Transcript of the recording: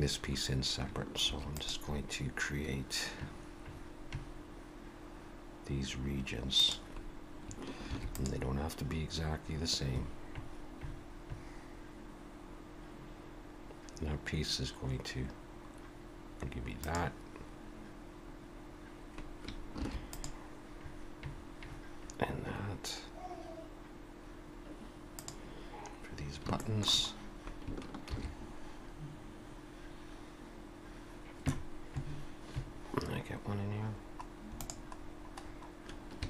this piece in separate. So I'm just going to create these regions, and they don't have to be exactly the same. And our piece is going to give me that. And that for these buttons. And I get one in here.